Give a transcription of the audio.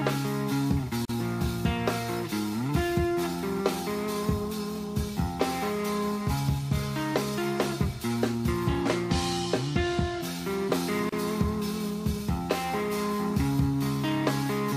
(no speech)